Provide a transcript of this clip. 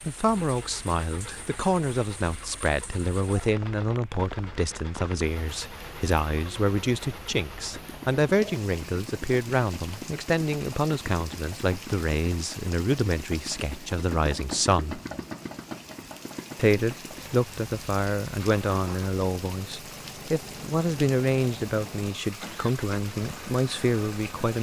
When Farmer Oak smiled, the corners of his mouth spread till they were within an unimportant distance of his ears. His eyes were reduced to chinks, and diverging wrinkles appeared round them, extending upon his countenance like the rays in a rudimentary sketch of the rising sun. Faded looked at the fire and went on in a low voice. "If what has been arranged about me should come to anything, my sphere will be quite